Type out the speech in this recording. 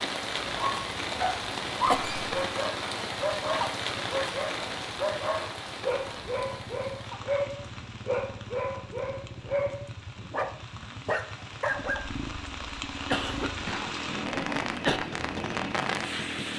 (no speech)